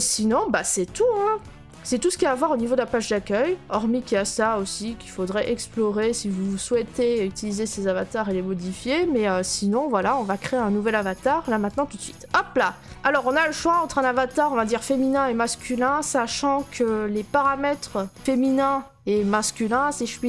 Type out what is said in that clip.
Sinon, bah c'est tout, hein. C'est tout ce qu'il y a à voir au niveau de la page d'accueil, hormis qu'il y a ça aussi qu'il faudrait explorer si vous souhaitez utiliser ces avatars et les modifier, mais sinon voilà, on va créer un nouvel avatar là maintenant tout de suite. Hop là! Alors on a le choix entre un avatar on va dire féminin et masculin, sachant que les paramètres féminins et masculins, si je puis